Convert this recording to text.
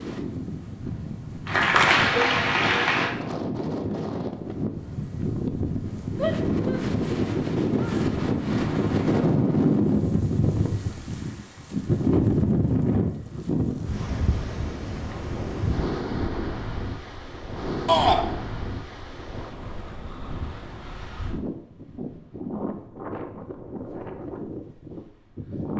(no speech)